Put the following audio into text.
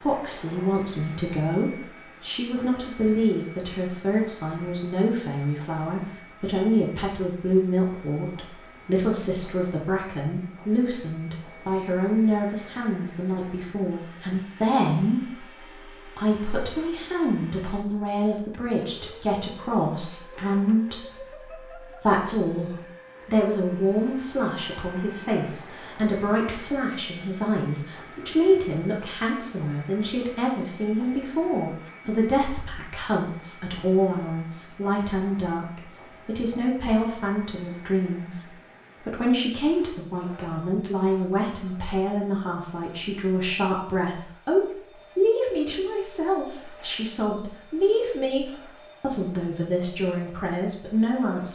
"Foxy wants me to go." She would not have believed that her third sign was no fairy flower, but only a petal of blue milkwort, little sister of the bracken, loosened by her own nervous hands the night before. And then I put my hand upon the rail of the bridge to get across, and that's all. There was a warm flush upon his face, and a bright flash in his eyes, which made him look handsomer than she had ever seen him before. For the death pack hunts at all hours, light and dark; it is no pale phantom of dreams. But when she came to the white garment lying wet and pale in the half light, she drew a sharp breath. "Oh, leave me to myself," she sobbed, "leave me." I puzzled over this during prayers, but no answer